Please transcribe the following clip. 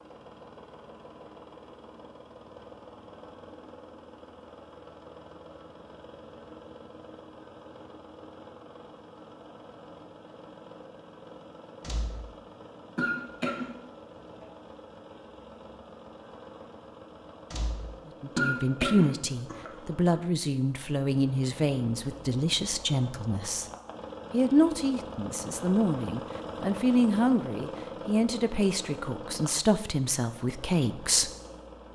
Deep impunity, the blood resumed flowing in his veins with delicious gentleness. He had not eaten since the morning, and feeling hungry, he entered a pastry cook's and stuffed himself with cakes.